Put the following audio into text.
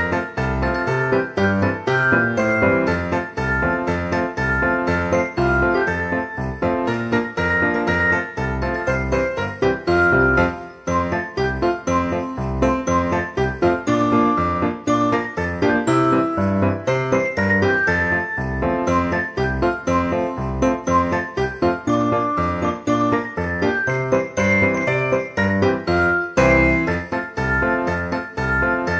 (no speech)